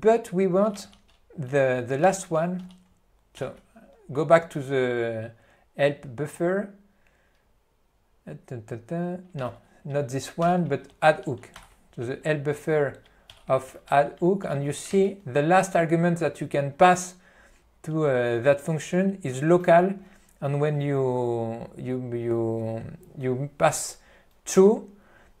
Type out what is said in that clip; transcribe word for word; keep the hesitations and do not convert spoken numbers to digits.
but we want the, the last one. So go back to the help buffer. No, not this one, but add hook. So the help buffer of add hook, and you see the last argument that you can pass to uh, that function is local, and when you you you you pass true,